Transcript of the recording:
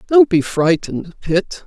Don't be frightened, Pit.